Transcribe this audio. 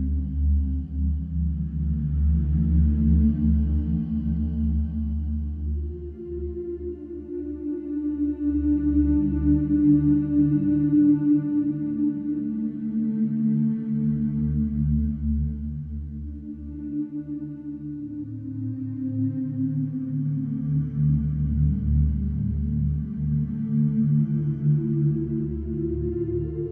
(no speech)